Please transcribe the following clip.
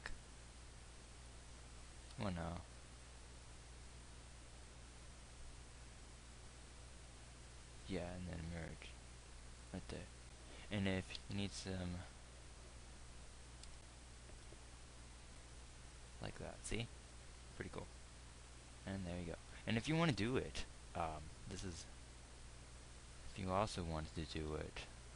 Bueno. Yeah, and then merge. Right there. And if you need some... like that, see? Pretty cool. And there you go. And if you want to do it, if you also wanted to do it,